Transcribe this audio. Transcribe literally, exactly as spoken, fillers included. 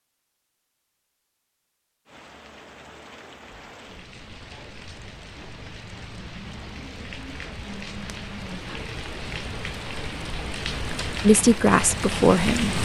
Misty grasped before him,